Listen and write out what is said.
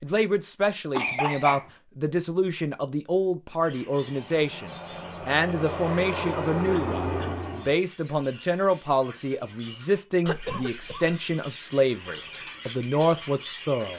It labored specially to bring about the dissolution of the old party organizations and the formation of a new one, based upon the general policy of resisting the extension of slavery. Of the North was thorough.